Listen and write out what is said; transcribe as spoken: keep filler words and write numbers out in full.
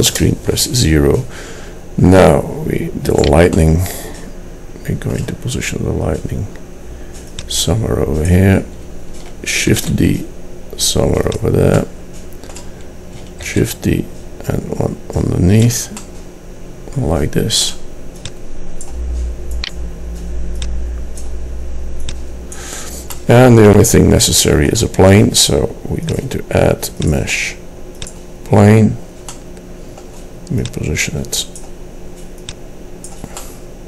screen, press zero. Now we the lightning, we're going to position the lightning somewhere over here, shift D somewhere over there, shift D and one underneath like this. And the only thing necessary is a plane, so we're going to add mesh plane. Let me position it